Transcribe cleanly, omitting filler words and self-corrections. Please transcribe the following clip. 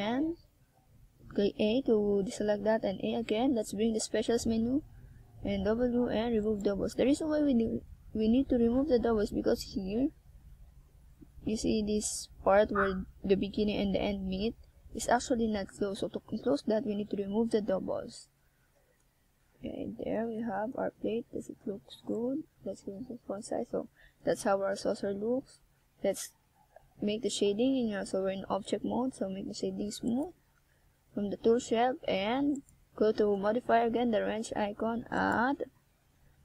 And click A to deselect that, and A again. Let's bring the specials menu and W and remove doubles. The reason why we need to remove the doubles because here you see this part where the beginning and the end meet is actually not closed. So to close that, we need to remove the doubles. Okay, there we have our plate. Does it look good? Let's go to one side. So that's how our saucer looks. Let's make the shading in so we're in object mode. So make the shading smooth from the tool shelf and go to modify again the wrench icon, add